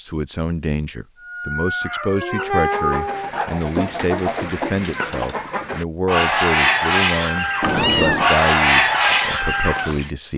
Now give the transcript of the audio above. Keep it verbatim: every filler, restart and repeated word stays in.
to its own danger, the most exposed to treachery, and the least able to defend itself in a world where it is little known, less valued, and perpetually deceived.